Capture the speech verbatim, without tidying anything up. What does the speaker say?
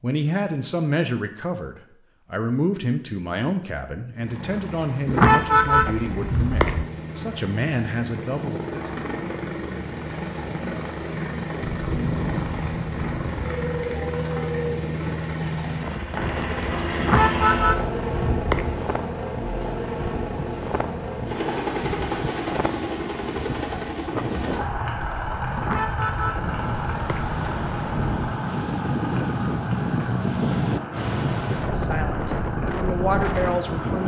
When he had in some measure recovered, I removed him to my own cabin, and attended on him as much as my duty would permit. Such a man has a double visit. Silent, and the water barrels were hung